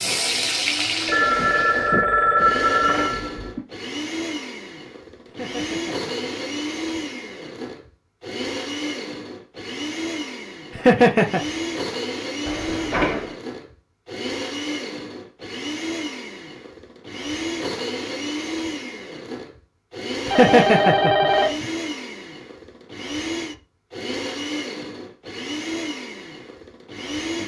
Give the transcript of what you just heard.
(no speech)